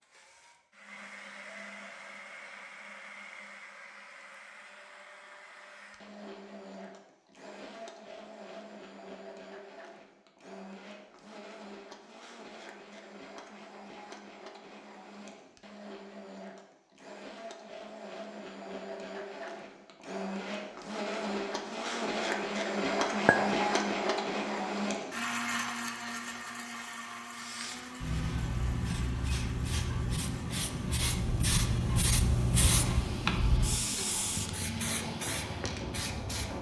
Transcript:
(no speech)